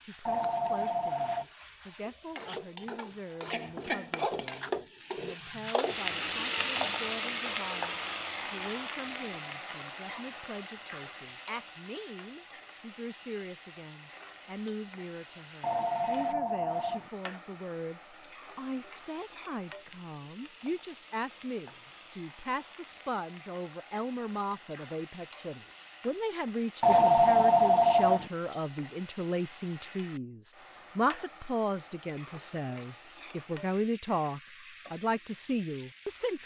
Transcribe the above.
She pressed close to him, forgetful of her new reserve and repugnance to him, and impelled by the passionate absorbing desire to wring from him some definite pledge of safety. "Act mean!" He grew serious again, and moved nearer to her. Through her veil she formed the words, "I said I'd come." "You just asked me to pass the sponge over Elmer Moffatt of Apex City." When they had reached the comparative shelter of the interlacing trees, Moffatt paused again to say, "If we're going to talk, I'd like to see you." "Listen,